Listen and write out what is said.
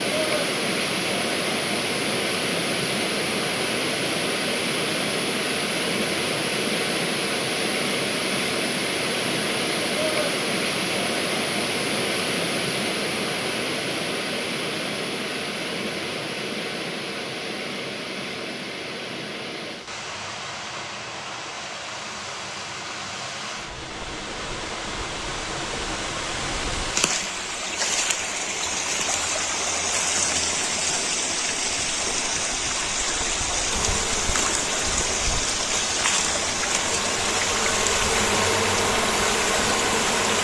(no speech)